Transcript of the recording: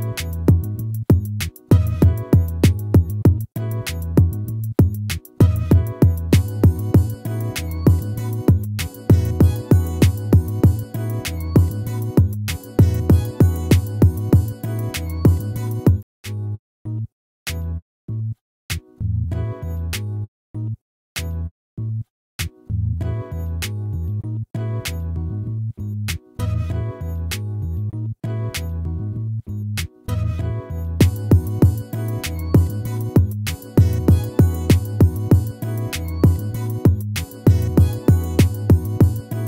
(no speech)